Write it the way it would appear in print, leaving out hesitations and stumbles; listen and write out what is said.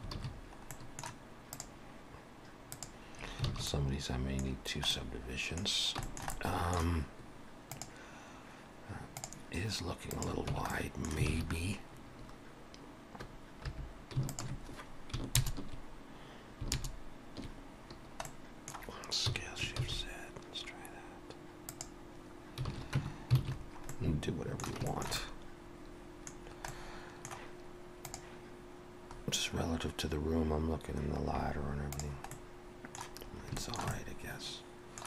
Some of these I may need 2 subdivisions. Is looking a little wide, maybe. Scale shift Z. Let's try that. You can do whatever you want. Just relative to the room I'm looking in the ladder and everything. It's alright, I guess.